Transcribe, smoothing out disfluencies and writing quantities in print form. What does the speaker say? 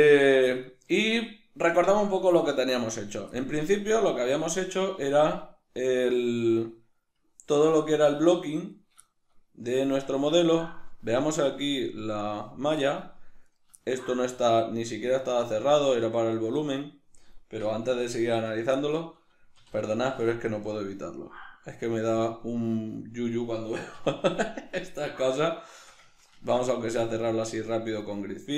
Y recordamos un poco lo que teníamos hecho. En principio lo que habíamos hecho era todo lo que era el blocking de nuestro modelo. Veamos aquí la malla. Esto no está, ni siquiera estaba cerrado, era para el volumen. Pero antes de seguir analizándolo, perdonad, pero es que no puedo evitarlo. Es que me da un yuyu cuando veo estas cosas. Vamos, aunque sea, a cerrarlo así rápido con grid fill.